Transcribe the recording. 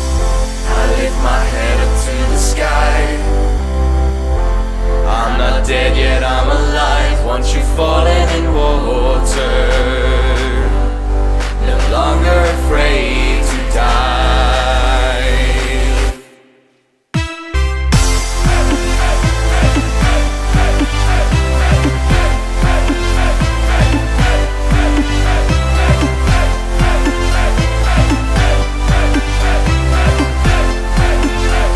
I lift my head up to the sky. I'm not dead yet, I'm alive. Once you've fallen in water, no longer afraid to dive.